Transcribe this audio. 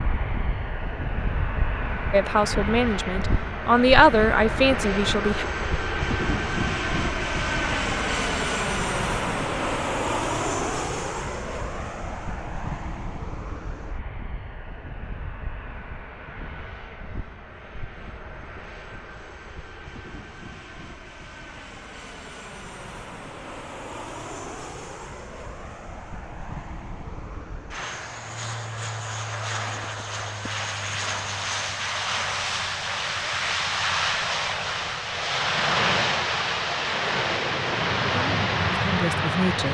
of household management. On the other, I fancy we shall be with nature.